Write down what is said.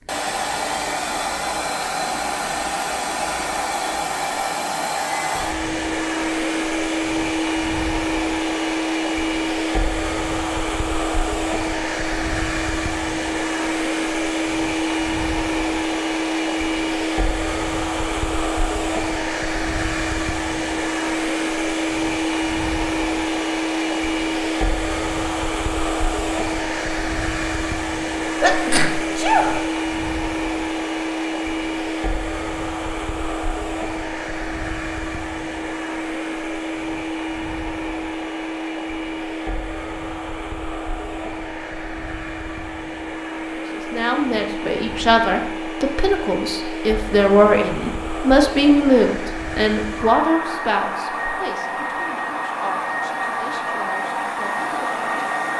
Now next by each other, the pinnacles, if there were any, must be removed, and water spouts placed between each arch to discharge the